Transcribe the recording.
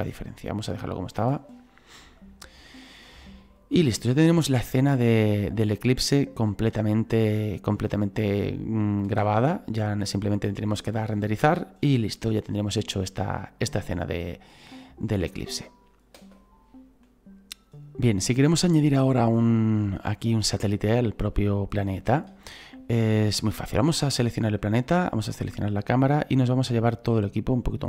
la diferencia. Vamos a dejarlo como estaba. Y listo, ya tenemos la escena del eclipse completamente grabada. Ya simplemente tenemos que dar a renderizar y listo, ya tendremos hecho esta escena del eclipse. Bien, si queremos añadir ahora aquí un satélite al propio planeta, es muy fácil. Vamos a seleccionar el planeta, vamos a seleccionar la cámara y nos vamos a llevar todo el equipo un poquito